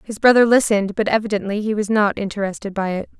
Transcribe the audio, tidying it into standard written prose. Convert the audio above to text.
His brother listened, but evidently he was not interested by it.